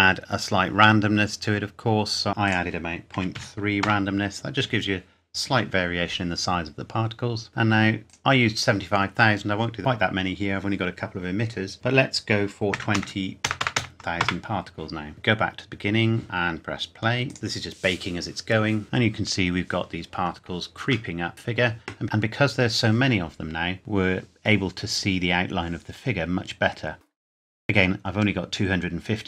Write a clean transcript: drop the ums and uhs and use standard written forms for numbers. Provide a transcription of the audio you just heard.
add a slight randomness to it, of course. So I added about 0.3 randomness. That just gives you a slight variation in the size of the particles. And now I used 75,000. I won't do quite that many here. I've only got a couple of emitters, but let's go for 20,000 particles now. Go back to the beginning and press play. This is just baking as it's going, and you can see we've got these particles creeping up figure, and because there's so many of them now, we're able to see the outline of the figure much better. Again, I've only got 250